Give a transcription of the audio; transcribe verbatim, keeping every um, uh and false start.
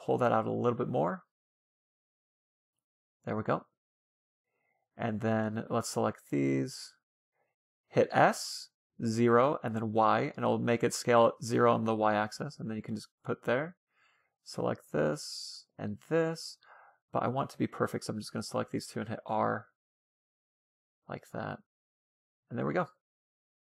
pull that out a little bit more. There we go. And then let's select these, hit S, zero, and then Y, and it'll make it scale at zero on the Y-axis, and then you can just put there. Select this and this, but I want it to be perfect, so I'm just going to select these two and hit R, like that. And there we go.